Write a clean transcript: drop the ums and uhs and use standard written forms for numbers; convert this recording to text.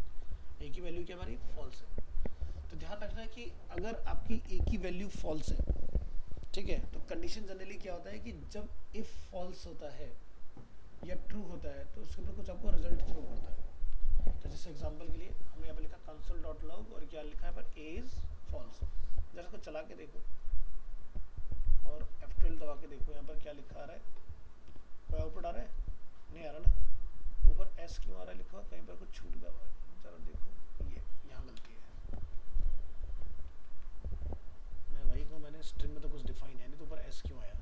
ए की वैल्यू क्या हमारी फॉल्स है। तो ध्यान रखना है कि अगर आपकी ए की वैल्यू फॉल्स है, ठीक है, तो कंडीशन जनरली क्या होता है कि जब इफ फॉल्स होता है या ट्रू होता है तो उसके ऊपर कुछ आपको रिजल्ट थ्रो करता है। तो जैसे एग्जांपल के लिए हमने यहाँ पर लिखा console.log और क्या लिखा है पर a is false। जरा इसको चला के देखो और F12 दबा के देखो, यहाँ पर क्या लिखा आ रहा है, कोई आउटपुट आ रहा है, नहीं आ रहा ना। ऊपर S क्यों आ रहा है लिखा हुआ, कहीं पर कुछ छूट गया हुआ है, जरा देखो, ये यहाँ गलती है। मैं वही को मैंने स्ट्रिंग में तो कुछ डिफाइन है नहीं, तो ऊपर S क्यों आया,